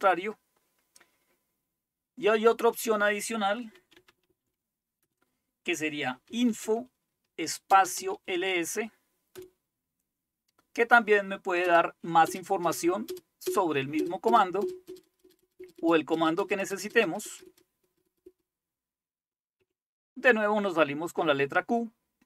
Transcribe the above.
contrario. Y hay otra opción adicional que sería info espacio ls, que también me puede dar más información sobre el mismo comando o el comando que necesitemos. De nuevo nos salimos con la letra Q